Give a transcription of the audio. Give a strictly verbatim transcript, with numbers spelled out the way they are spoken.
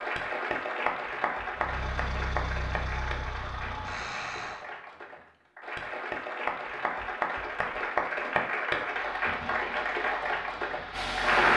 (no speech)